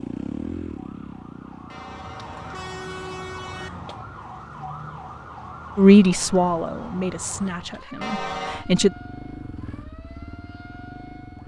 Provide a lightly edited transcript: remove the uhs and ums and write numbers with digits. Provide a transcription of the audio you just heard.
Greedy swallow made a snatch at him, and should